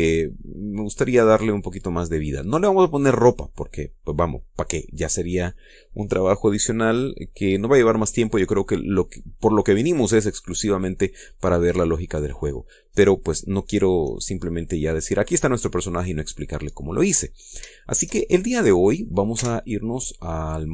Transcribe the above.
me gustaría darle un poquito más de vida. No le vamos a poner ropa porque, pues vamos, ¿para qué? Ya sería un trabajo adicional que no va a llevar más tiempo. Yo creo que por lo que vinimos es exclusivamente para ver la lógica del juego. Pero pues no quiero simplemente ya decir aquí está nuestro personaje y no explicarle cómo lo hice. Así que el día de hoy vamos a irnos al